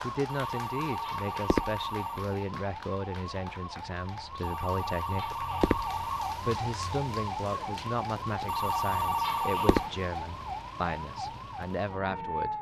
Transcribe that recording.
He did not indeed make a specially brilliant record in his entrance exams to the Polytechnic. But his stumbling block was not mathematics or science, it was German. Fineness. And ever afterward,